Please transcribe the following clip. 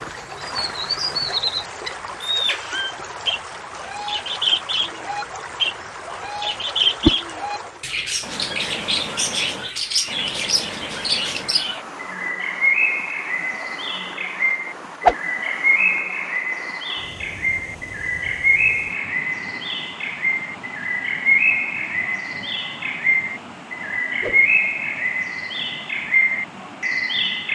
(no speech)